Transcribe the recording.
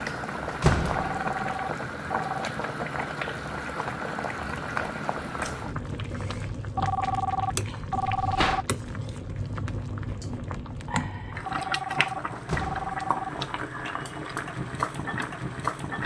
(no speech)